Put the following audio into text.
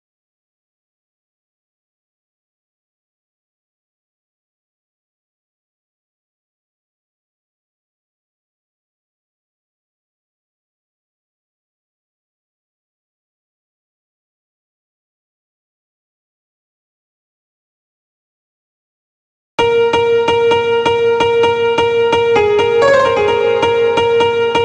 (no speech)